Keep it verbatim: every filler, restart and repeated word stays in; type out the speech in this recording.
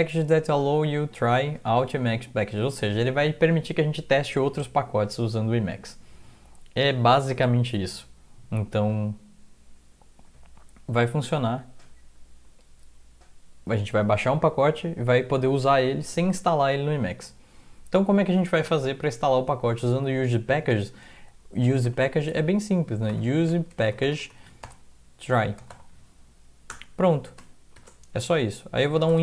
Packages that allow you try out Emacs packages, ou seja, ele vai permitir que a gente teste outros pacotes usando o Emacs. É basicamente isso. Então, vai funcionar. A gente vai baixar um pacote e vai poder usar ele sem instalar ele no Emacs. Então, como é que a gente vai fazer para instalar o pacote usando o Use Packages? Use Package é bem simples, né? Use Package Try. Pronto. É só isso. Aí eu vou dar um